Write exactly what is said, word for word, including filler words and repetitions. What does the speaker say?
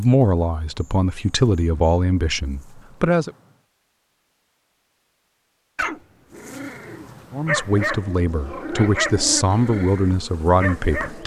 moralized upon the futility of all ambition. But as it enormous waste of labor to which this somber wilderness of rotting paper